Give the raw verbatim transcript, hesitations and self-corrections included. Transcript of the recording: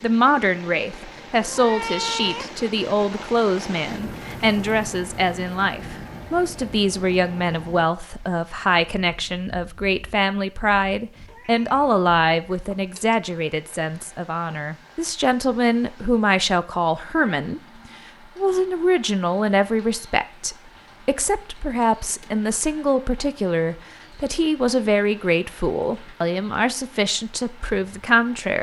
The modern wraith has sold his sheet to the old clothes man, and dresses as in life. Most of these were young men of wealth, of high connection, of great family pride, and all alive with an exaggerated sense of honor. This gentleman, whom I shall call Herman, was an original in every respect, except perhaps in the single particular that he was a very great fool. William are sufficient to prove the contrary.